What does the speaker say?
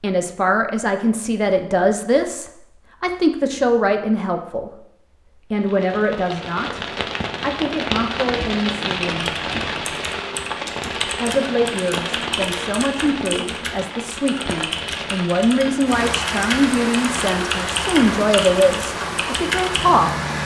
And as far as I can see that it does this, I think the show right and helpful. And whenever it does not, I think it harmful and misleading. Has of late years been so much improved as the sweet pea, and one reason why its charming beauty and scent are so enjoyable is because they're tall,